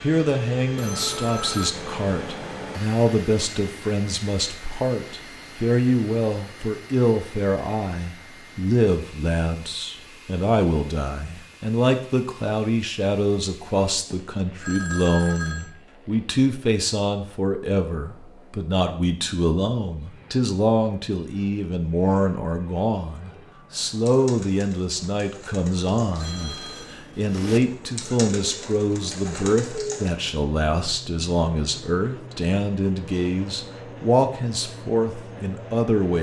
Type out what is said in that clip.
Here the hangman stops his cart. Now the best of friends must part. Fare you well, for ill fare I. Live, lads, and I will die. And like the cloudy shadows across the country blown, we two face on forever, but not we two alone. 'Tis long till eve and morn are gone. Slow the endless night comes on, and late to fullness grows the birth that shall last as long as earth. Stand and gaze, walk henceforth in other ways.